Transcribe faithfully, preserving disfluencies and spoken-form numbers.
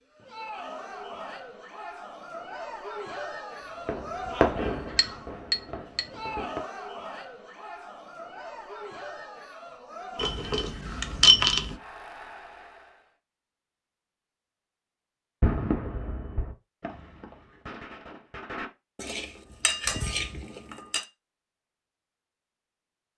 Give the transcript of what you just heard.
(no speech)